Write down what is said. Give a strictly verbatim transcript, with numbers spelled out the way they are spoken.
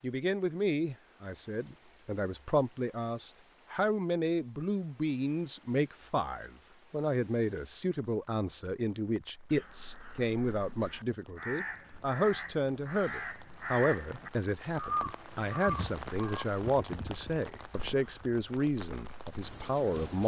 "You begin with me," I said, and I was promptly asked, "How many blue beans make five?" When I had made a suitable answer, into which "its" came without much difficulty, our host turned to Herbert. However, as it happened, I had something which I wanted to say, of Shakespeare's reason, of his power of